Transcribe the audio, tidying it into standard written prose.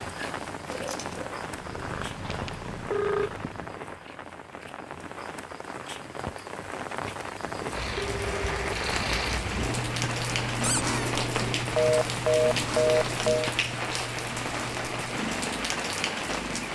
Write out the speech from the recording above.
(no speech)